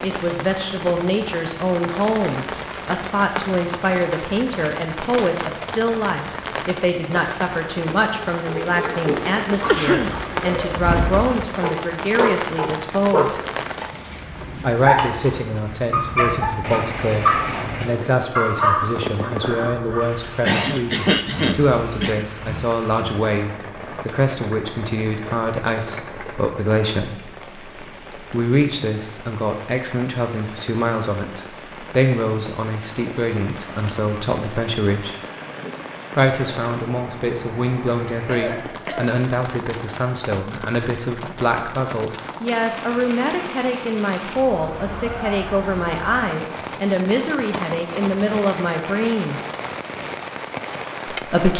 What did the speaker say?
It was vegetable nature's own home, a spot to inspire the painter and poet of still life, if they did not suffer too much from the relaxing atmosphere, and to draw groans from the gregariously disposed. Iraklis sitting in our tents, waiting for the fog to clear, an exasperating position as we are in the worst crevice region. 2 hours of this, I saw a larger wave, the crest of which continued hard ice up the glacier. We reached this and got excellent travelling for 2 miles on it, then rose on a steep gradient and so topped the pressure ridge. Writers found amongst bits of wind-blown debris an undoubted bit of sandstone and a bit of black basalt. Yes, a rheumatic headache in my poll, a sick headache over my eyes, and a misery headache in the middle of my brain. A